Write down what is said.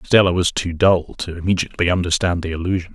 Stella was too dull to immediately understand the allusion.